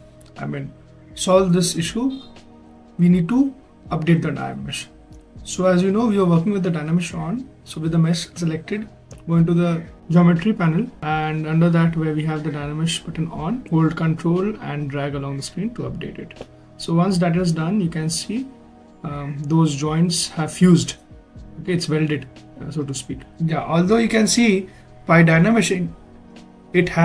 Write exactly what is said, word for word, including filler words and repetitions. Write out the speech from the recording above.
I mean, solve this issue, we need to update the Dynamesh. So as you know, we are working with the Dynamesh on. So with the mesh selected, go into the geometry panel, and under that where we have the Dynamesh button on, hold control and drag along the screen to update it. So once that is done, you can see um, those joints have fused. Okay, it's welded, uh, so to speak. Yeah, although you can see by Dynameshing, it has